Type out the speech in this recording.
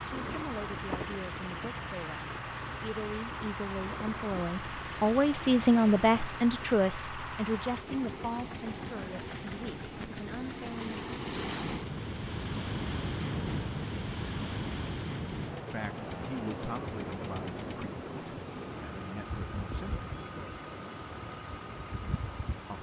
She assimilated the ideas in the books they read, speedily, eagerly, and thoroughly, always seizing on the best and truest, and rejecting the false and spurious and weak with an unfailing antiquity. In fact, he would probably have allowed it to creep out, having met with no sympathy for it.